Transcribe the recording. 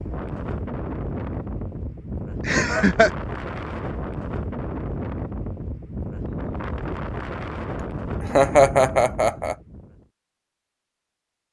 (no speech)